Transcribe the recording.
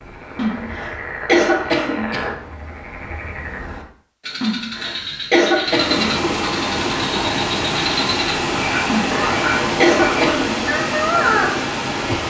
(no speech)